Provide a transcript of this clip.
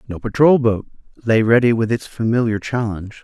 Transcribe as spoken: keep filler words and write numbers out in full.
No patrol boat lay ready with its familiar challenge.